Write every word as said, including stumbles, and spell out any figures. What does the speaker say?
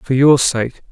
for your sake.